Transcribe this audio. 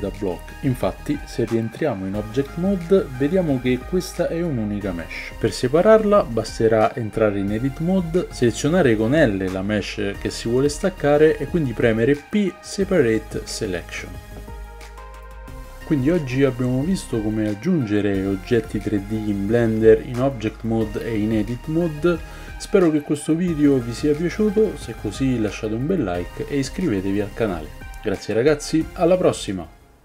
da block. Infatti se rientriamo in Object Mode vediamo che questa è un'unica mesh. Per separarla basterà entrare in Edit Mode, selezionare con L la mesh che si vuole staccare e quindi premere P Separate Selection. Quindi oggi abbiamo visto come aggiungere oggetti 3D in Blender in Object Mode e in Edit Mode. Spero che questo video vi sia piaciuto, se è così lasciate un bel like e iscrivetevi al canale. Grazie ragazzi, alla prossima!